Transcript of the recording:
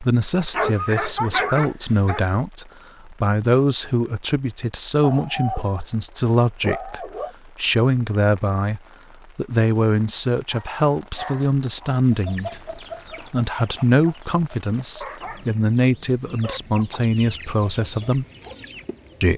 The necessity of this was felt, no doubt, by those who attributed so much importance to logic, showing thereby that they were in search of helps for the understanding, and had no confidence in the native and spontaneous process of them.